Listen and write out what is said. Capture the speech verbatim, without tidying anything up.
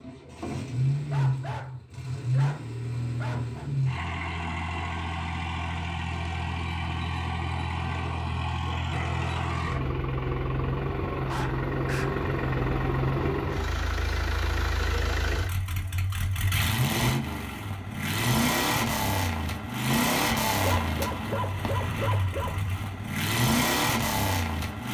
(no speech)